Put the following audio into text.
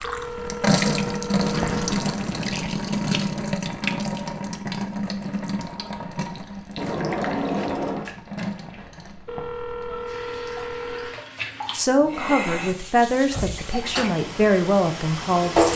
So covered with feathers that the picture might very well have been called